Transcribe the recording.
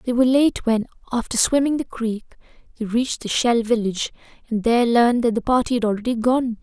They were late when, after swimming the creek, they reached the Shell village and there learned that the party had already gone.